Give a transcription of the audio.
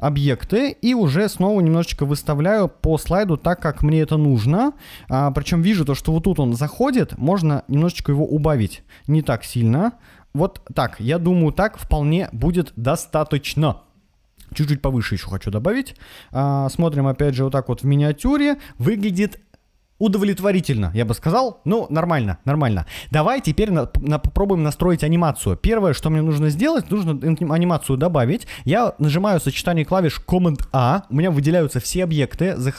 объекты и уже снова немножечко выставляю по слайду так, как мне это нужно. Причем вижу то, что вот тут он заходит, можно немножечко его убавить, не так сильно. Вот так, я думаю, так вполне будет достаточно. Чуть-чуть повыше еще хочу добавить. Смотрим опять же вот так вот в миниатюре. Выглядит удовлетворительно, я бы сказал. Ну, нормально, нормально. Давай теперь попробуем настроить анимацию. Первое, что мне нужно сделать, нужно анимацию добавить. Я нажимаю сочетание клавиш Command-A. У меня выделяются все объекты.